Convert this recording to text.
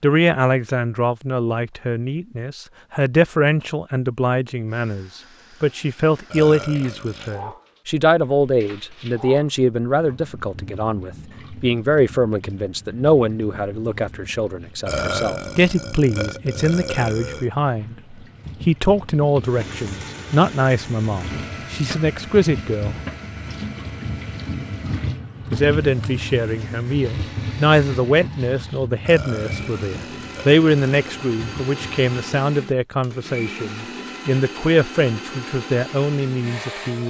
Darya Alexandrovna liked her neatness, her deferential and obliging manners, but she felt ill at ease with her. She died of old age, and at the end she had been rather difficult to get on with, being very firmly convinced that no one knew how to look after children except herself. Get it, please. It's in the carriage behind. He talked in all directions. Not nice, Mamma. She's an exquisite girl. Was evidently sharing her meal. Neither the wet nurse nor the head nurse were there. They were in the next room, from which came the sound of their conversation in the queer French which was their only means of being